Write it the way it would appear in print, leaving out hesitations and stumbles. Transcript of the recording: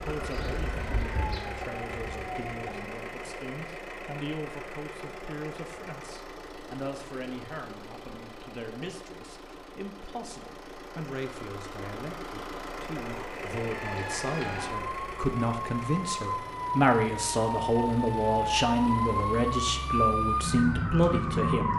Coats are very common trousers or dinners and makeup schemes, and the overcoats of peers of France. And as for any harm happening to their mistress, impossible. And Raphael's dialectic, too, though it might silence her, could not convince her. Marius saw the hole in the wall shining with a reddish glow which seemed bloody to him.